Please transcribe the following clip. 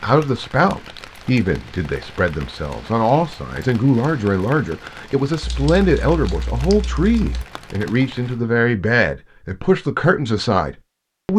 Out of the spout, even, did they spread themselves on all sides, and grew larger and larger. It was a splendid elder bush, a whole tree, and it reached into the very bed, and pushed the curtains aside.